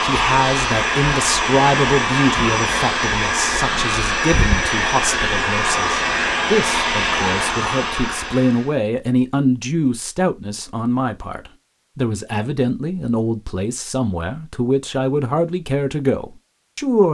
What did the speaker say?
She has that indescribable beauty of effectiveness such as is given to hospital nurses. This, of course, would help to explain away any undue stoutness on my part. There was evidently an old place somewhere to which I would hardly care to go. Sure,